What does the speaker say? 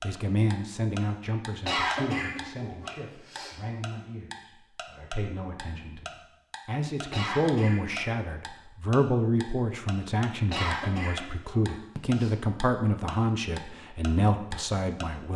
His commands sending out jumpers in pursuit of the descending ship rang in my ears, but I paid no attention to them. As its control room was shattered, verbal reports from its action captain was precluded. I came to the compartment of the Han ship and knelt beside my